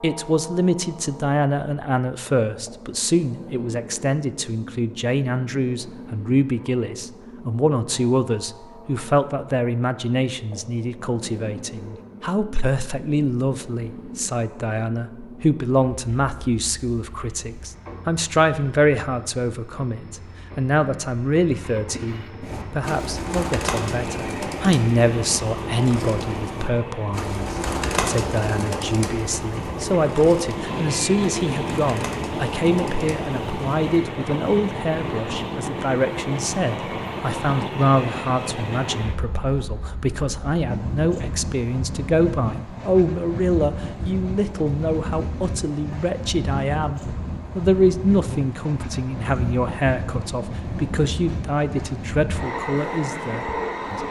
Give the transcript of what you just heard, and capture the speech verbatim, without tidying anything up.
It was limited to Diana and Anne at first, but soon it was extended to include Jane Andrews and Ruby Gillis, and one or two others who felt that their imaginations needed cultivating. "How perfectly lovely," sighed Diana, who belonged to Matthew's school of critics. "I'm striving very hard to overcome it, and now that I'm really thirteen, perhaps I'll get on better." "I never saw anybody with purple eyes," said Diana dubiously. "So I bought it, and as soon as he had gone, I came up here and applied it with an old hairbrush as the directions said. I found it rather hard to imagine a proposal, because I had no experience to go by." "Oh, Marilla, you little know how utterly wretched I am. There is nothing comforting in having your hair cut off because you dyed it a dreadful colour, is there?